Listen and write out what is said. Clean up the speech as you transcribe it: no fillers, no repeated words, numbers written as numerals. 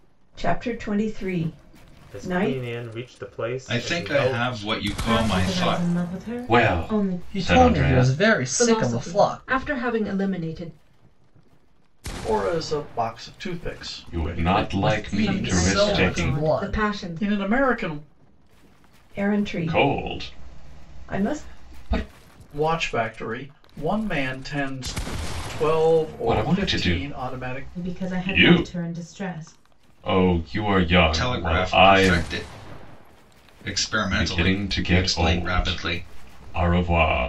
Chapter 23. As Queen Anne reached the place, I think I have what you call my thought. Well, he told me he was very sick of the flock. After having eliminated. Or as a box of toothpicks. You would not like me to risk taking the passion in an American errantry. Cold. I must. Watch factory. One man tends 12 or 15 automatic. Because I had left her in distress. Oh, you are young. Telegraph perfected. Experimentally. Beginning to get old. Rapidly. Au revoir.